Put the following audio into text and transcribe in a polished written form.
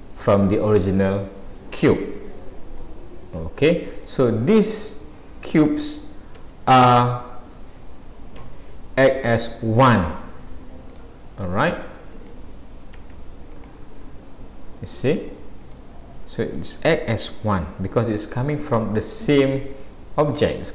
from the original cube. Okay, so these cubes are act as one. All right, you see, so it's act as one because it's coming from the same object.